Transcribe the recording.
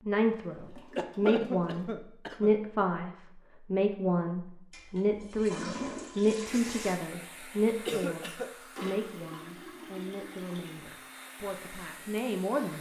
Ninth row, make 1, knit 5, make 1, knit 3, knit 2 together, knit 4, make 1, and knit the remainder. Work the pattern. Nay, more than